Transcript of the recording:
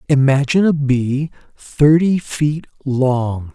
Imagine a bee 30 feet long.